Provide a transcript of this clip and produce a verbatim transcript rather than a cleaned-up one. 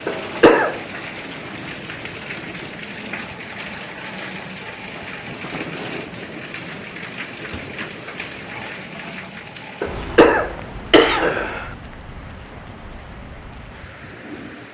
(no speech)